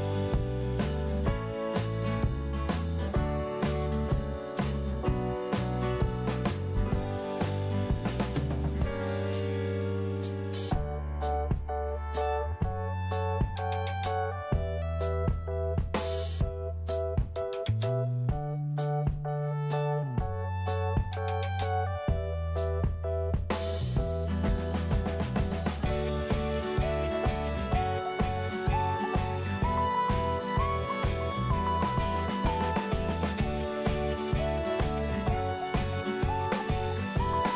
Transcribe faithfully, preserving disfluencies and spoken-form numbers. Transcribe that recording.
(no speech)